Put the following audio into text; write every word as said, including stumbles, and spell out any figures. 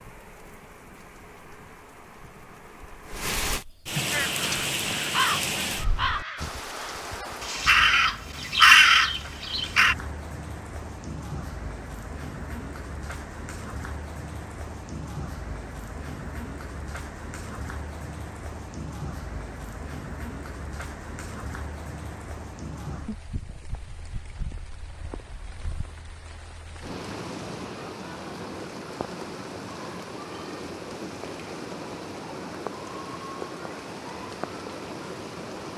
(no speech)